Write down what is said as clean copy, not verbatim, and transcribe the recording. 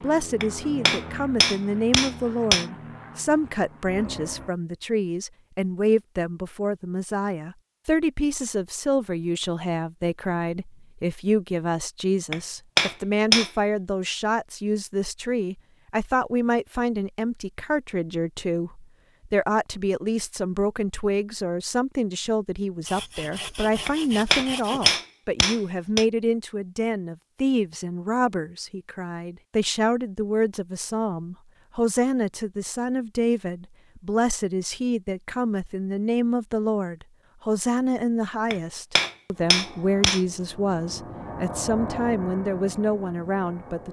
Blessed is he that cometh in the name of the Lord. Some cut branches from the trees, and waved them before the Messiah. 30 pieces of silver you shall have, they cried, if you give us Jesus. If the man who fired those shots used this tree, I thought we might find an empty cartridge or 2. There ought to be at least some broken twigs or something to show that he was up there, but I find nothing at all. But you have made it into a den of thieves and robbers, he cried. They shouted the words of a psalm, Hosanna to the Son of David. Blessed is he that cometh in the name of the Lord. Hosanna in the highest. Them where Jesus was, at some time when there was no one around but the